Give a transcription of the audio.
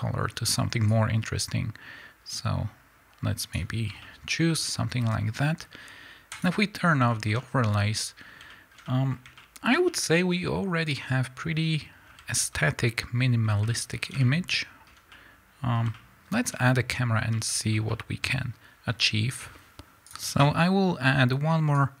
color to something more interesting. So let's maybe choose something like that. And if we turn off the overlays, I would say we already have pretty aesthetic, minimalistic image. Let's add a camera and see what we can achieve. So I will add one more